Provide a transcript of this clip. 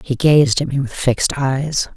He gazed at me with fixed eyes.